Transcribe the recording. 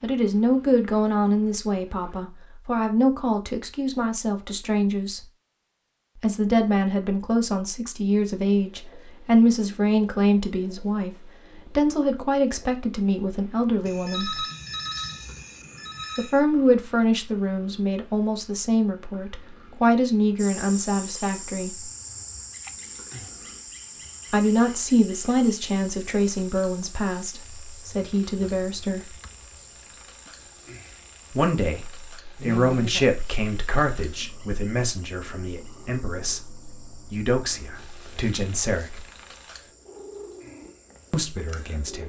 But it is no good going on in this way, papa, for I have no call to excuse myself to strangers." As the dead man had been close on 60 years of age, and Mrs. Vrain claimed to be his wife, Denzil had quite expected to meet with an elderly woman. The firm who had furnished the rooms made almost the same report, quite as meagre and unsatisfactory. "I do not see the slightest chance of tracing Berwin's past," said he to the barrister. One day a Roman ship came to Carthage with a messenger from the Empress Eudoxia to Genseric, most bitter against him.